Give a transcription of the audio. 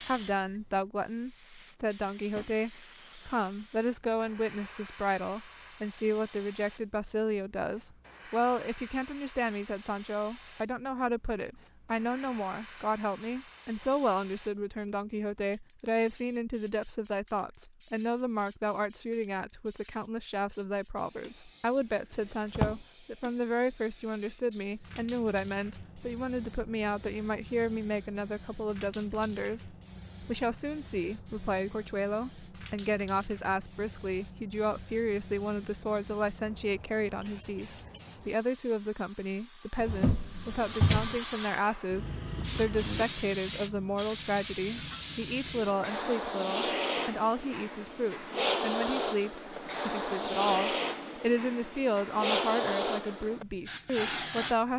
"Have done, thou glutton," said Don Quixote; "come, let us go and witness this bridal, and see what the rejected Basilio does." "Well, if you can't understand me," said Sancho, "I don't know how to put it; I know no more, God help me." "And so well understood," returned Don Quixote, "that I have seen into the depths of thy thoughts, and know the mark thou art shooting at with the countless shafts of thy proverbs." "I would bet," said Sancho, "that from the very first you understood me, and knew what I meant, but you wanted to put me out that you might hear me make another couple of dozen blunders." "We shall soon see," replied Corchuelo; and getting off his ass briskly, he drew out furiously one of the swords the licentiate carried on his beast. The other two of the company, the peasants, without dismounting from their asses, served as spectators of the mortal tragedy. He eats little and sleeps little, and all he eats is fruit; and when he sleeps, if he sleeps at all, it is in the field on the hard earth like a brute beast. What thou hast